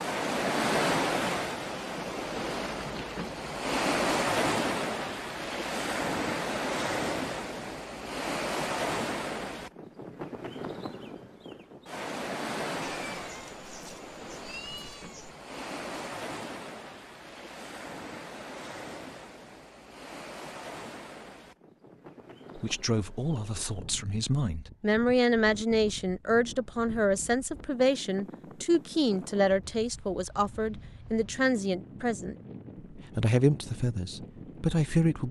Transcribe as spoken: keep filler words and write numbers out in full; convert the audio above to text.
which drove all other thoughts from his mind. Memory and imagination urged upon her a sense of privation too keen to let her taste what was offered in the transient present. And I have imped the feathers, but I fear it will